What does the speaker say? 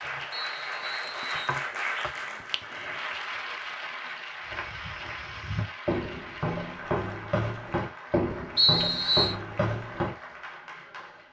(no speech)